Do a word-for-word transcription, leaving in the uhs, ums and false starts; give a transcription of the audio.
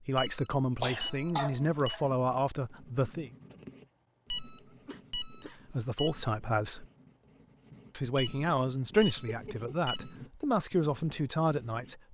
He likes the commonplace things, and he's never a follower after the thing, as the fourth type has. For his waking hours, and strenuously active at that, the muscular is often too tired at night